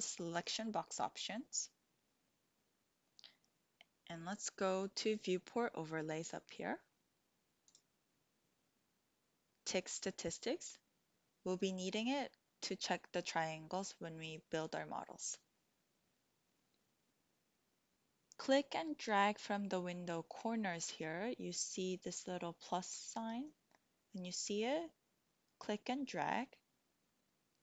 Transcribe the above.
selection box options. And let's go to viewport overlays up here. Tick statistics. We'll be needing it to check the triangles when we build our models. Click and drag from the window corners here. You see this little plus sign. When you see it, click and drag.